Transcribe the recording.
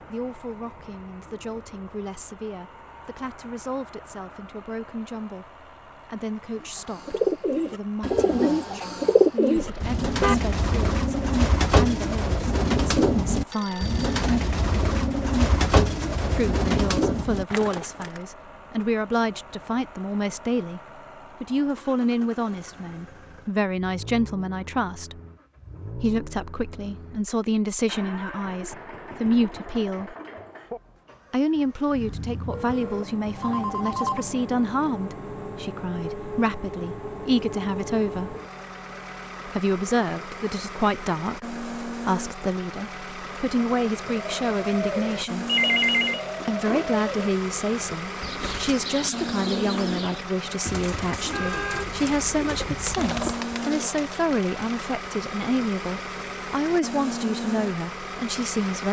The awful rocking and the jolting grew less severe, the clatter resolved itself into a broken jumble, and then the coach stopped with a mighty lurch. The news of Evelyn sped through it, and the hills in its thickness of fire. True, the hills are full of lawless fellows, and we are obliged to fight them almost daily, but you have fallen in with honest men, very nice gentlemen, I trust." He looked up quickly and saw the indecision in her eyes, the mute appeal. "I only implore you to take what valuables you may find and let us proceed unharmed," she cried, rapidly, eager to have it over. "Have you observed that it is quite dark?" asked the leader, putting away his brief show of indignation. "I'm very glad to hear you say so. She is just the kind of young woman I could wish to see you attached to. She has so much good sense, and is so thoroughly unaffected and amiable. I always wanted you to know her, and she seems very